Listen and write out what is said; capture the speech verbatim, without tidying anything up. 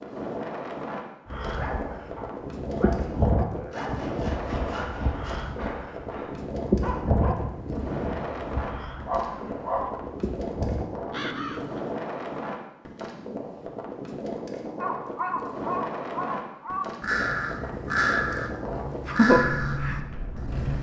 (no speech)